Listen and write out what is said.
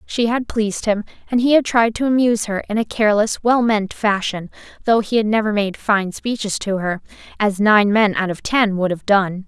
She had pleased him, and he had tried to amuse her in a careless, well-meant fashion, though he had never made fine speeches to her, as 9 men out of 10 would have done.